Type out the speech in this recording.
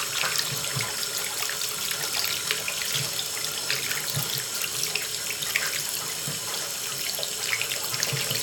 (no speech)